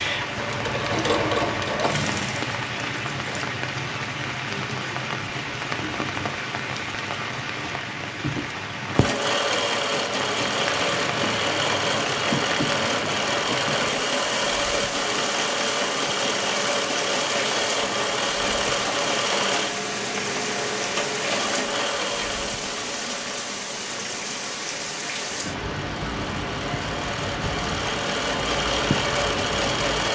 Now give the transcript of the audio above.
(no speech)